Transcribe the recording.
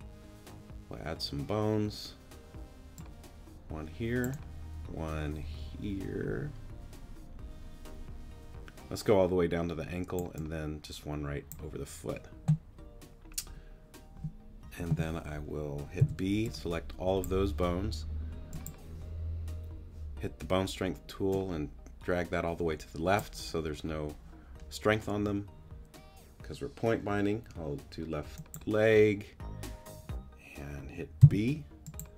We'll add some bones. One here, one here. Let's go all the way down to the ankle and then just one right over the foot. And then I will hit B, select all of those bones, hit the bone strength tool and drag that all the way to the left so there's no strength on them because we're point binding. I'll do left leg and hit B.